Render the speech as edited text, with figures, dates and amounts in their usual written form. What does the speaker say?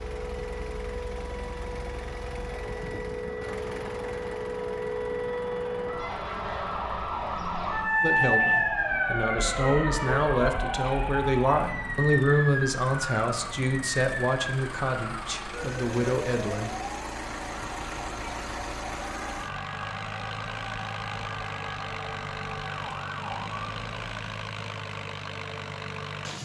But held them, and not a stone is now left to tell where they lie. In the only room of his aunt's house, Jude sat watching the cottage of the widow Edlin.